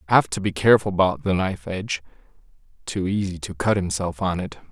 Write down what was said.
Have to be careful about the knife edge. Too easy to cut himself on it.